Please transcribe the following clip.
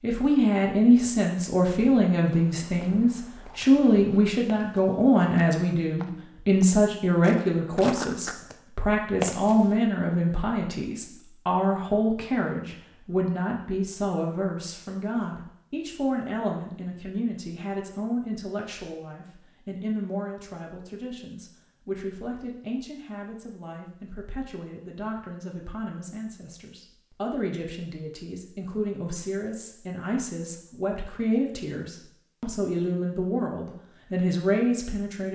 If we had any sense or feeling of these things, surely we should not go on as we do in such irregular courses, practice all manner of impieties. Our whole carriage would not be so averse from God. Each foreign element in a community had its own intellectual life and immemorial tribal traditions, which reflected ancient habits of life and perpetuated the doctrines of eponymous ancestors. Other Egyptian deities, including Osiris and Isis, wept creative tears, also illumined the world, and his rays penetrated